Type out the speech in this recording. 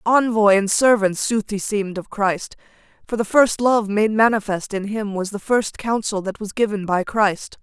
envoy and servant sooth he seemed of Christ, for the first love made manifest in him was the first counsel that was given by Christ.